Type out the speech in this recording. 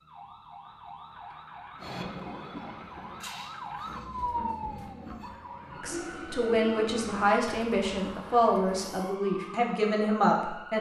To win which is the highest ambition of followers of belief have given him up.